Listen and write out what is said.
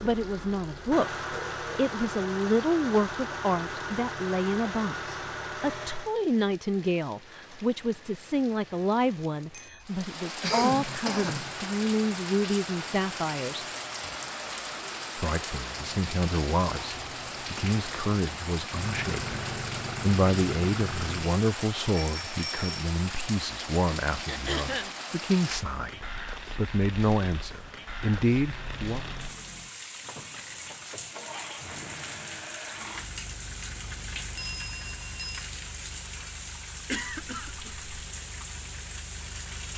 But it was not a book. It was a little work of art that lay in a box, a toy nightingale, which was to sing like a live one, but it was all covered with diamonds, rubies, and sapphires. Frightful as this encounter was, the King's courage was unshaken, and by the aid of his wonderful sword he cut them in pieces one after the other. The King sighed, but made no answer. Indeed, what